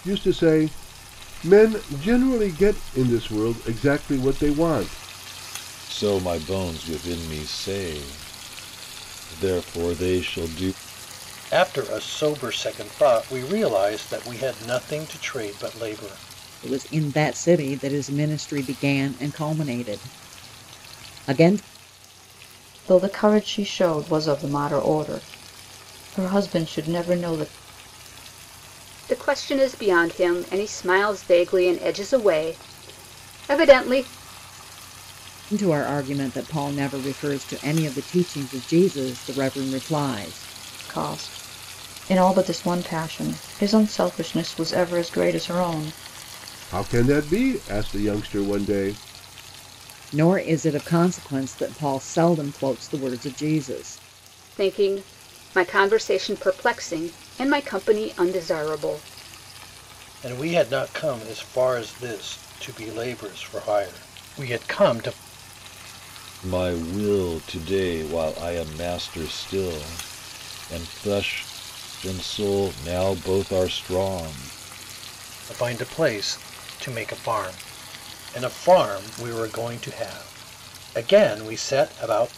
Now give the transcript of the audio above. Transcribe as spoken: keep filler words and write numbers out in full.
used to say, "Men generally get in this world exactly what they want." So my bones within me say, therefore they shall do. After a sober second thought, we realized that we had nothing to trade but labor. It was in that city that his ministry began and culminated. Again, though the courage she showed was of the martyr order, her husband should never know that. The question is beyond him, and he smiles vaguely and edges away. Evidently, to our argument that Paul never refers to any of the teachings of Jesus, the Reverend replies, cost. In all but this one passion, his unselfishness was ever as great as her own. How can that be? Asked a youngster one day. Nor is it of consequence that Paul seldom quotes the words of Jesus. Thinking, my conversation perplexing, and my company undesirable. And we had not come as far as this to be laborers for hire. We had come to my will today while I am master still, and flesh and soul now both are strong. To find a place to make a farm, and a farm we were going to have. Again we set about